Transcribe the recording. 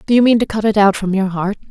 Do you mean to cut it out from your heart?